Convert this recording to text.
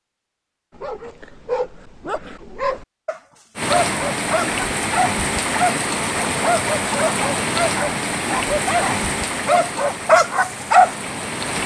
(no speech)